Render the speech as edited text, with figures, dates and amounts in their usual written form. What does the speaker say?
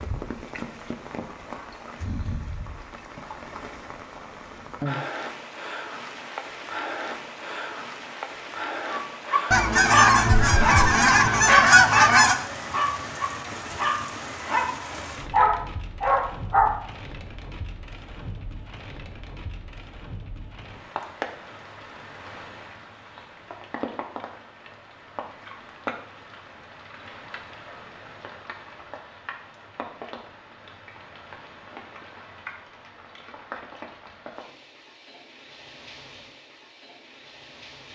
(no speech)